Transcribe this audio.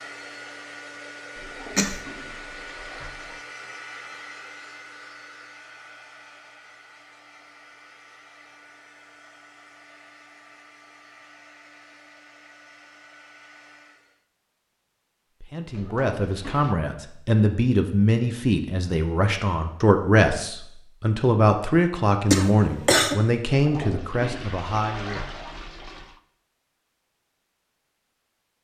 Panting breath of his comrades, and the beat of many feet as they rushed on short rests, until about 3 o'clock in the morning, when they came to the crest of a high ridge.